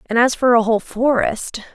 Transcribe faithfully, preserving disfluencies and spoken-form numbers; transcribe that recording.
And as for a whole forest,